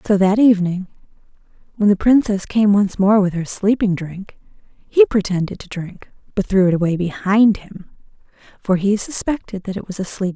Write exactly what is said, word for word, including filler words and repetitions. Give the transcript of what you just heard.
So that evening, when the princess came once more with her sleeping drink, he pretended to drink, but threw it away behind him, for he suspected that it was asleep